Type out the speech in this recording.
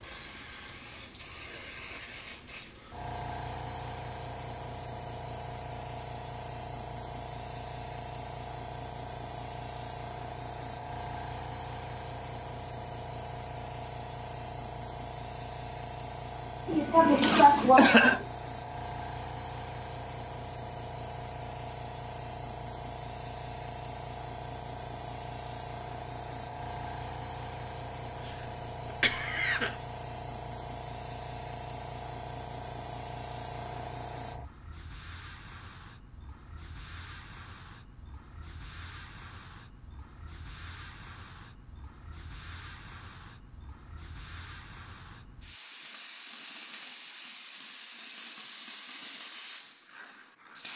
(no speech)